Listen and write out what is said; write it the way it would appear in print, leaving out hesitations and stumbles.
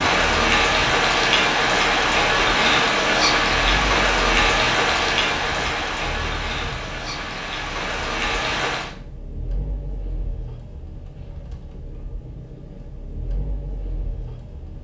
(no speech)